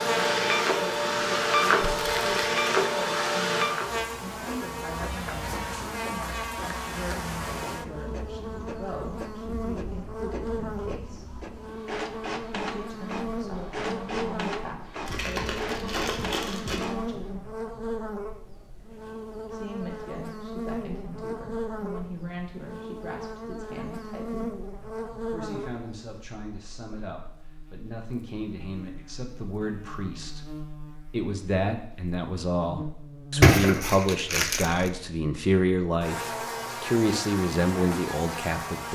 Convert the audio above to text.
Trying to sum it up, but nothing came to him except the word priest. It was that, and that was all. Books were being published as guides to the inferior life, curiously resembling the old Catholic